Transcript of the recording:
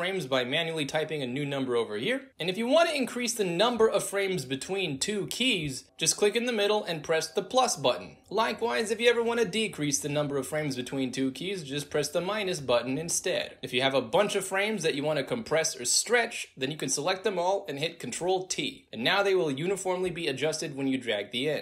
frames by manually typing a new number over here. And if you want to increase the number of frames between two keys, just click in the middle and press the plus button. Likewise, if you ever want to decrease the number of frames between two keys, just press the minus button instead. If you have a bunch of frames that you want to compress or stretch, then you can select them all and hit Ctrl T. And now they will uniformly be adjusted when you drag the end.